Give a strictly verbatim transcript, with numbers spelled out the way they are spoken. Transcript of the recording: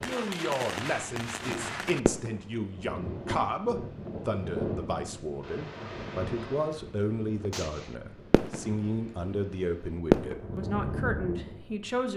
Learn your lessons this instant, you young cub, thundered the Vice Warden. But it was only the gardener, singing under the open window. It was not curtained. He chose